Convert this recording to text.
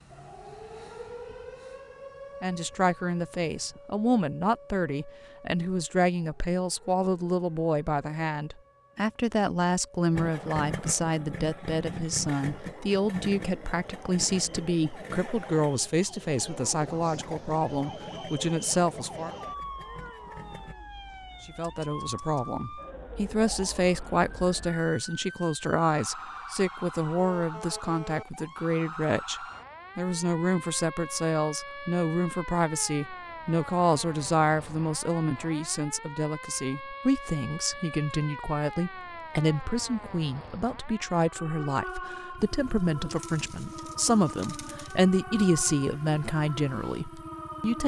and to strike her in the face, a woman not 30, and who was dragging a pale, squalid little boy by the hand. After that last glimmer of life beside the deathbed of his son, the old Duke had practically ceased to be. The crippled girl was face to face with a psychological problem, which in itself was far. She felt that it was a problem. He thrust his face quite close to hers, and she closed her eyes, sick with the horror of this contact with the degraded wretch. There was no room for separate cells, no room for privacy, no cause or desire for the most elementary sense of delicacy. 3 things, he continued quietly. An imprisoned queen about to be tried for her life, the temperament of a Frenchman, some of them, and the idiocy of mankind generally. You